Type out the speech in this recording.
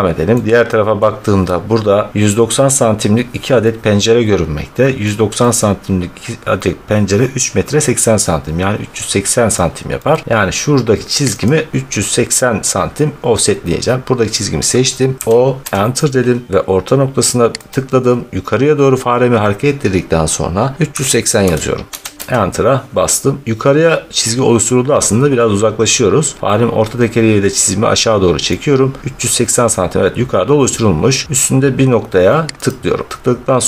edelim. Diğer tarafa baktığımda burada 190 santimlik 2 adet pencere görünmekte. 190 santimlik 2 adet pencere 3 metre 80 santim. Yani 380 santim yapar. Yani şuradaki çizgimi 380 santim offsetleyeceğim. Buradaki çizgimi seçtim. O, enter dedim ve orta noktasına tıkladım. Yukarıya doğru faremi hareket ettirdikten sonra 380 yazıyorum. Enter'a bastım. Yukarıya çizgi oluşturuldu aslında. Biraz uzaklaşıyoruz. Farem orta tekeriyle de çizimi aşağı doğru çekiyorum. 380 santim. Evet, yukarıda oluşturulmuş. Üstünde bir noktaya tıklıyorum. Tıkladıktan